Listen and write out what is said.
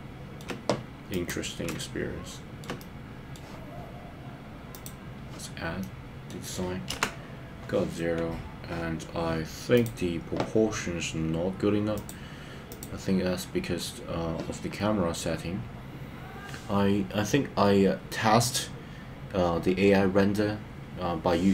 interesting experience. Let's add the design. Got 0, and I think the proportion is not good enough. I think that's because of the camera setting. I think I test the AI render by using